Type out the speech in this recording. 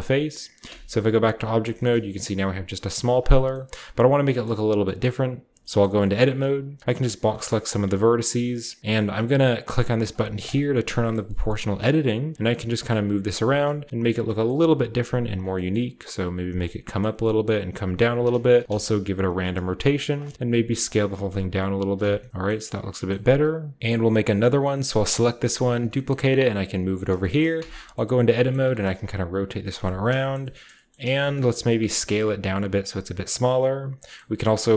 face. So if I go back to object mode, you can see now we have just a small pillar, but I want to make it look a little bit different. So I'll go into edit mode. I can just box select some of the vertices, and I'm gonna click on this button here to turn on the proportional editing, and I can just kind of move this around and make it look a little bit different and more unique. So maybe make it come up a little bit and come down a little bit. Also give it a random rotation and maybe scale the whole thing down a little bit. All right, so that looks a bit better. And we'll make another one. So I'll select this one, duplicate it, and I can move it over here. I'll go into edit mode and I can kind of rotate this one around. And let's maybe scale it down a bit so it's a bit smaller. We can also